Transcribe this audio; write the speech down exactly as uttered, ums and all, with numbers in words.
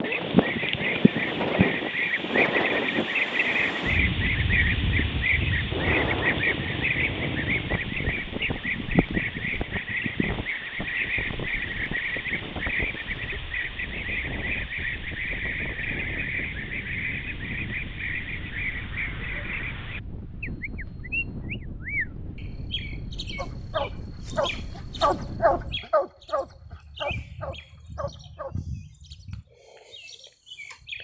(no speech)